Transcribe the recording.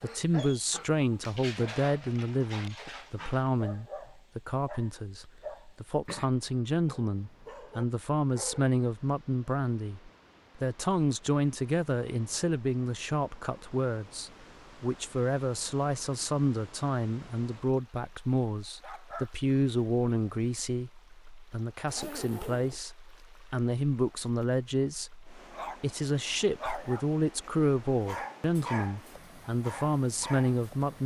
The timbers strain to hold the dead and the living, the ploughmen, the carpenters, the fox-hunting gentlemen, and the farmers smelling of mutton brandy. Their tongues join together in syllabing the sharp-cut words, which forever slice asunder time and the broad-backed moors. The pews are worn and greasy, and the cassocks in place, and the hymn-books on the ledges. It is a ship with all its crew aboard, gentlemen, and the farmers smelling of mutton